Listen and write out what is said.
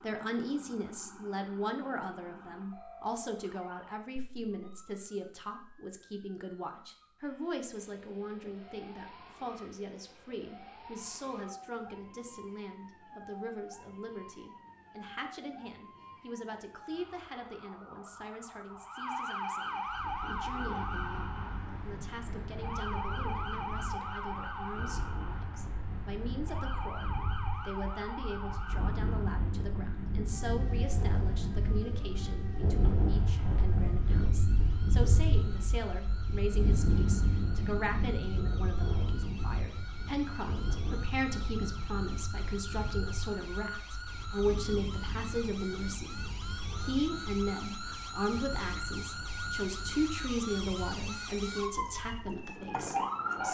Their uneasiness led one or other of them also to go out every few minutes to see if Top was keeping good watch. Her voice was like a wandering thing that falters yet is free, whose soul has drunk in a distant land of the rivers of liberty. And hatchet in hand, he was about to cleave the head of the animal when Cyrus Harding seized his arm, saying the journey had been long, and the task of getting down the balloon had not rested either their arms or legs. By means of the cord, they would then be able to draw down the ladder to the ground, and so re-establish the communication between the beach and Granite House. So saying, the sailor, raising his piece, took a rapid aim at one of the legs and fired. Pencroft prepared to keep his promise by constructing a sort of raft on which to make the passage of the Mercy. He and Neb, armed with axes, chose 2 trees near the water and began to attack them at the base.